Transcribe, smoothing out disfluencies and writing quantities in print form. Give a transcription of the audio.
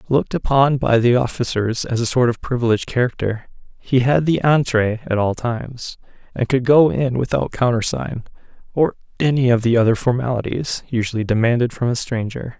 Looked upon by the officers as a sort of privileged character, he had the entree at all times, and could go in without countersign, or any of the other formalities usually demanded from a stranger.